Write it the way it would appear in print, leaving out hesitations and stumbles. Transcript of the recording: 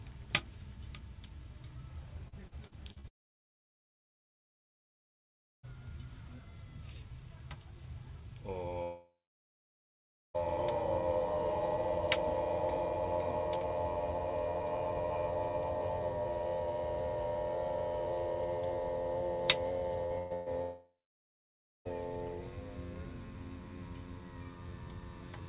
(no speech)